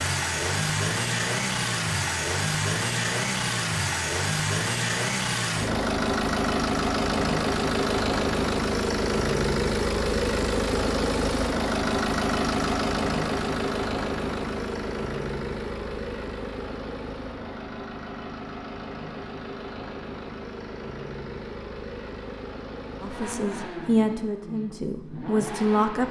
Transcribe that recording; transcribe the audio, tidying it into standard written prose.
He had to attend to was to lock up